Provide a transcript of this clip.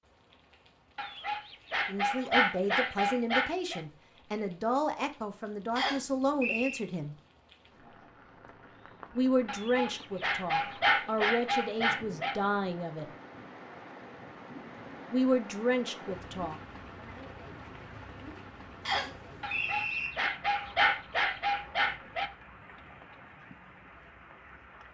Kingsley obeyed the pleasant invitation, and a dull echo from the darkness alone answered him. We were drenched with talk. Our wretched age was dying of it. We were drenched with talk.